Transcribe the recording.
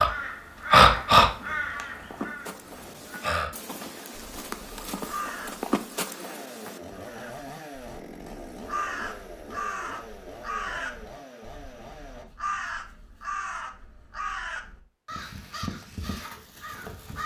(no speech)